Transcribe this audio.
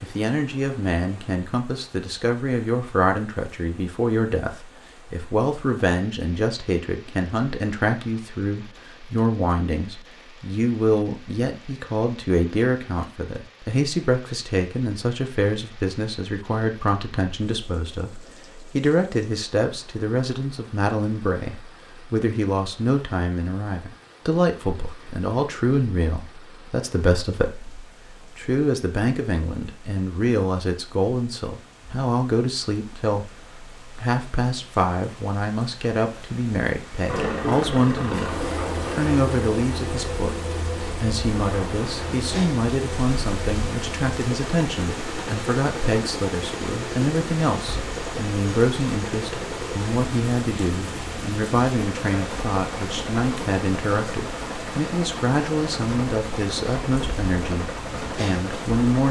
If the energy of man can compass the discovery of your fraud and treachery before your death, if wealth, revenge, and just hatred can hunt and track you through your windings, you will yet be called to a dear account for this. A hasty breakfast taken, and such affairs of business as required prompt attention disposed of, he directed his steps to the residence of Madeline Bray, whither he lost no time in arriving. Delightful book, and all true and real. That's the best of it. True as the Bank of England, and real as its gold and silver. How I'll go to sleep till 5:30, when I must get up to be married, Peggy. All's one to me. Turning over the leaves of his book, as he muttered this, he soon lighted upon something which attracted his attention, and forgot Peg's Sliderskewer and everything else in the engrossing interest in what he had to do, and reviving the train of thought which night had interrupted. Nicholas gradually summoned up his utmost energy, and, when the morning